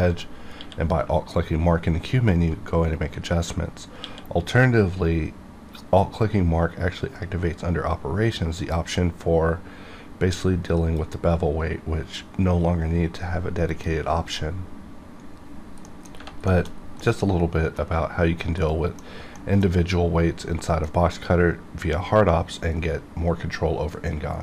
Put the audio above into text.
edge, and by alt-clicking Mark in the Q menu, go in and make adjustments. Alternatively, alt-clicking Mark actually activates under Operations the option for basically dealing with the bevel weight, which no longer need to have a dedicated option. But just a little bit about how you can deal with individual weights inside of Box Cutter via hard ops and get more control over Ngon.